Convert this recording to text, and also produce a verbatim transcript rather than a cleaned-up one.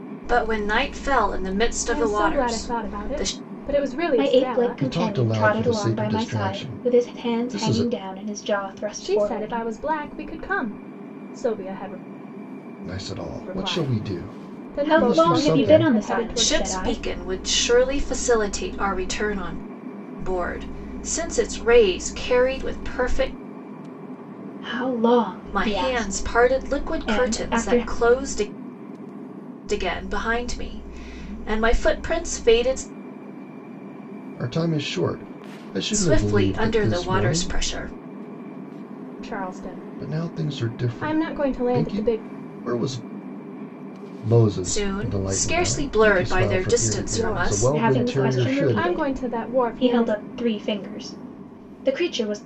But when night fell in the midst of the waters, so glad I thought about it. The but it was really my eight-legged companion trotted along by my side, with his hands this hanging down and his jaw thrust she forward. She said if I was black, we could come. Sylvia had nice at all. Replied. What shall we do? Then How long have you been on this island? Ship's beacon would surely facilitate our return on board, since its rays carried with perfect... How long? My hands asked. parted liquid curtains after... that closed again behind me, and my footprints faded... Our time is short. I swiftly under the water's morning. pressure. Charleston. But now things are different. I'm not going to land Pinky? at the big... Where was Moses? Soon, scarcely blurred by their distance from us. Having the question, I'm going to that wharf. He held up three fingers. The creature was